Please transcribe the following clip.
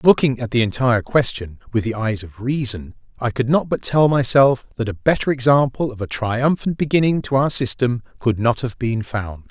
Looking at the entire question with the eyes of reason, I could not but tell myself that a better example of a triumphant beginning to our system could not have been found.